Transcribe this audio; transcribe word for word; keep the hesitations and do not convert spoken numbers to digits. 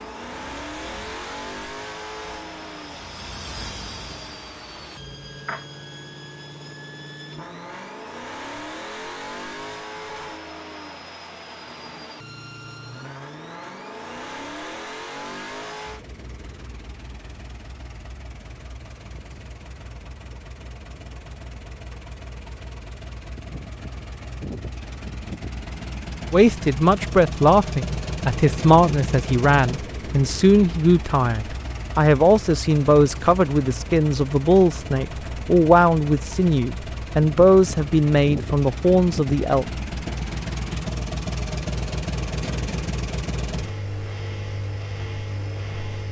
wasted much breath laughing at his smartness as he ran, and soon he grew tired. I have also seen bows covered with the skins of the bull snake or wound with sinew, and bows have been made from the horns of the elk.